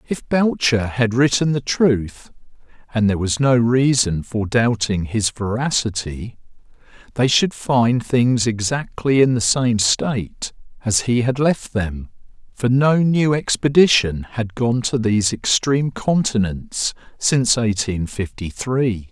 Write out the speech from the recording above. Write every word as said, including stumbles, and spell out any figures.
If Belcher had written the truth, and there was no reason for doubting his veracity, they should find things exactly in the same state as he had left them, for no new expedition had gone to these extreme continents since eighteen fifty-three.